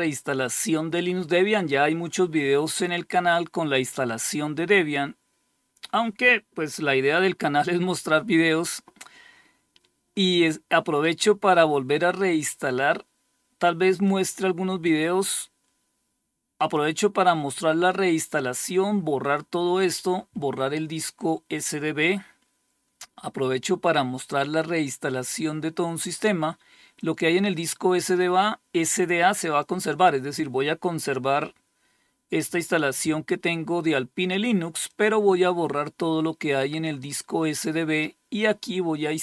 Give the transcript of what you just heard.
La instalación de Linux Debian, ya hay muchos videos en el canal con la instalación de Debian, aunque pues la idea del canal es mostrar videos y aprovecho para volver a reinstalar, tal vez muestre algunos videos, aprovecho para mostrar la reinstalación, borrar todo esto, borrar el disco SDB, aprovecho para mostrar la reinstalación de todo un sistema. Lo que hay en el disco SDA se va a conservar, es decir, voy a conservar esta instalación que tengo de Alpine Linux, pero voy a borrar todo lo que hay en el disco SDB y aquí voy a